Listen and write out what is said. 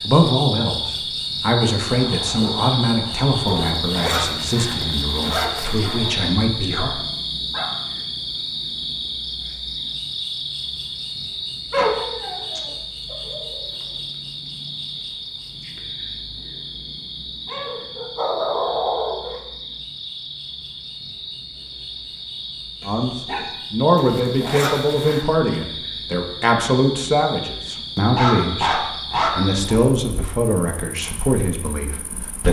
Above all else, I was afraid that some automatic telephone apparatus existed in the room through which I might be heard. Nor would they be capable of imparting it. They're absolute savages. Now believes, and the stills of the photo records support his belief,